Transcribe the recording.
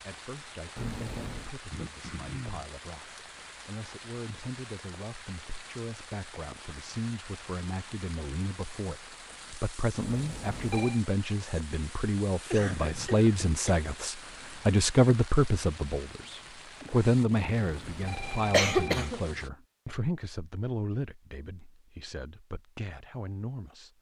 At first I couldn't make out the purpose of this mighty pile of rock, unless it were intended as a rough and picturesque background for the scenes which were enacted in the arena before it. But presently, after the wooden benches had been pretty well filled by slaves and Sagoths, I discovered the purpose of the boulders, for then the Mahars began to file into the enclosure. "For Hincus of the Middle Oolitic, David," he said, "but gad, how enormous!